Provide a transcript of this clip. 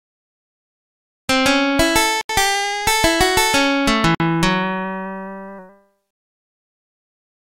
(no speech)